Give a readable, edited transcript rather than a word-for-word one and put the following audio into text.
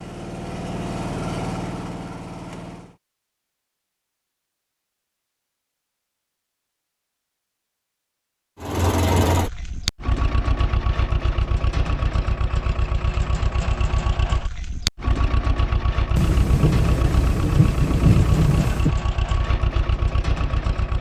(no speech)